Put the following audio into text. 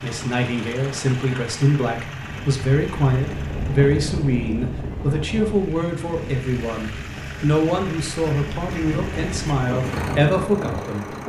Miss Nightingale, simply dressed in black, was very quiet, very serene, with a cheerful word for everyone. No one who saw her parting look and smile ever forgot them.